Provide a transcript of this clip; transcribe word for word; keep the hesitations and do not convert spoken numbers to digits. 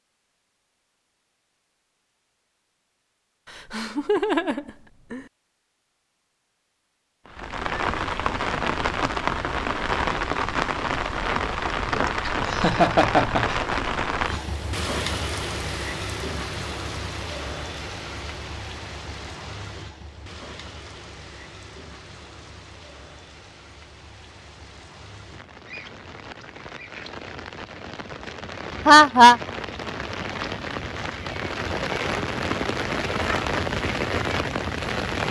Ha ha.